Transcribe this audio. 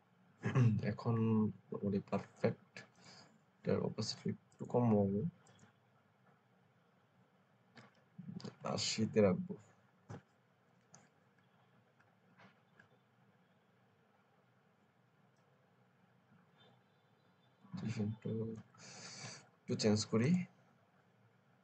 এখন মোটামুটি পারফেক্ট। এটার অপাসিটি একটু কম হবে, 80-তে রাখবো। একটু চেঞ্জ করি।